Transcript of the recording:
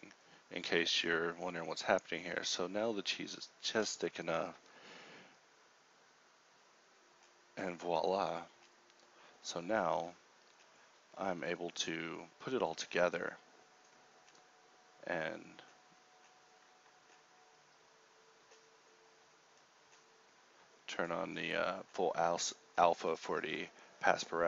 in case you're wondering what's happening here. So now the cheese is just thick enough, and voila. So now I'm able to put it all together and turn on the full alpha for the Passepartout.